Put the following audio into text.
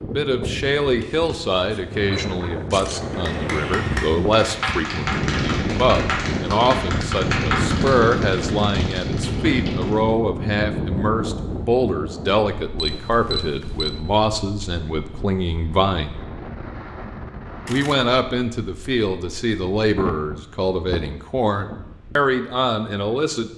A bit of shaly hillside occasionally abuts on the river, though less frequently than above, and often such a spur has lying at its feet a row of half-immersed boulders delicately carpeted with mosses and with clinging vine. We went up into the field to see the laborers cultivating corn, carried on an illicit